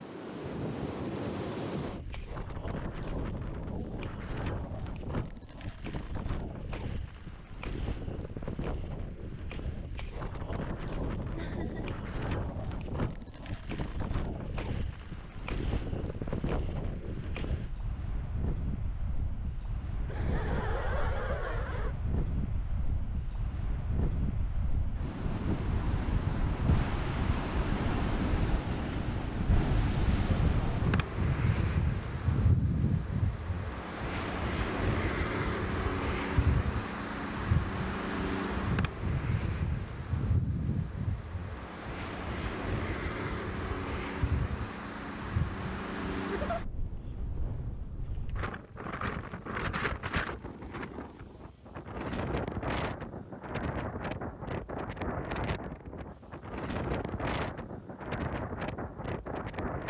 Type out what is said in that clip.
(no speech)